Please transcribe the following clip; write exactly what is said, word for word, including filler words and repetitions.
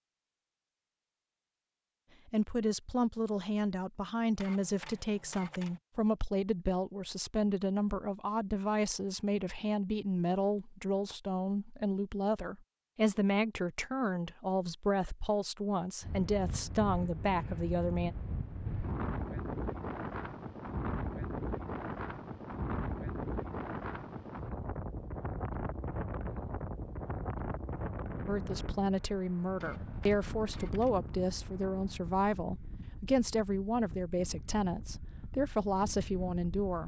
and put his plump little hand out behind him as if to take something. From a plated belt were suspended a number of odd devices made of hand-beaten metal, drilled stone, and looped leather. As the magter turned, Ulv's breath pulsed once, and death stung the back of the other man. This planetary murder. They are forced to blow up discs for their own survival, against every one of their basic tenets. Their philosophy won't endure.